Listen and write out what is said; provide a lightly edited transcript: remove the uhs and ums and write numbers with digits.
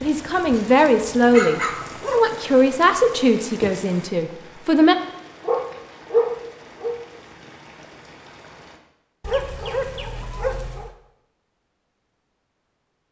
But he's coming very slowly. I wonder what curious attitudes he goes into. For the